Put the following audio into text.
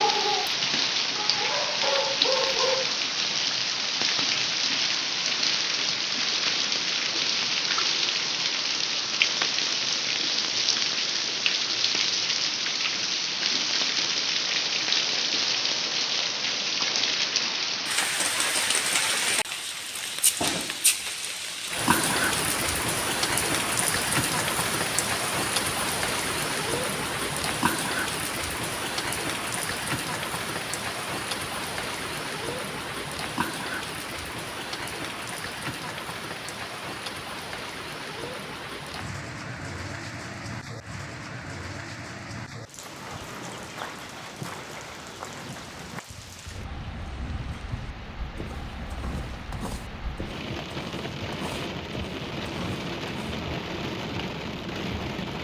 (no speech)